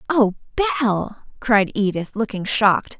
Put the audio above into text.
"Oh, Belle!" cried Edith, looking shocked.